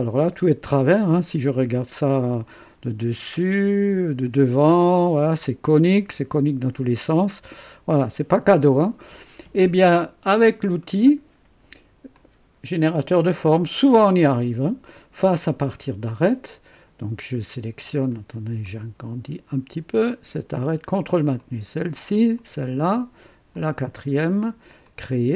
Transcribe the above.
Alors là, tout est de travers, hein. Si je regarde ça de dessus, de devant, voilà, c'est conique dans tous les sens. Voilà, c'est pas cadeau, hein. Eh bien, avec l'outil générateur de forme, souvent on y arrive, hein. Face à partir d'arête, donc je sélectionne, attendez, j'ai agrandi un petit peu, cette arête, contrôle maintenu, celle-ci, celle-là, la quatrième, créer.